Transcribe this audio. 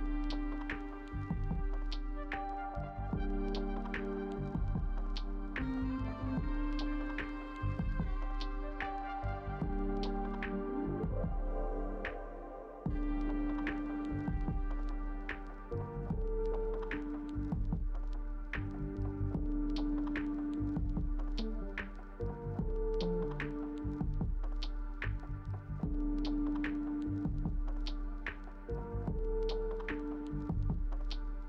(no speech)